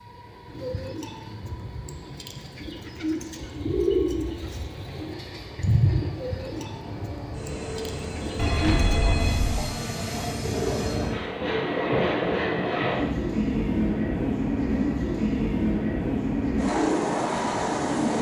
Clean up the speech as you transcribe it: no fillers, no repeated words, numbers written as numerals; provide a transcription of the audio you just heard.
(no speech)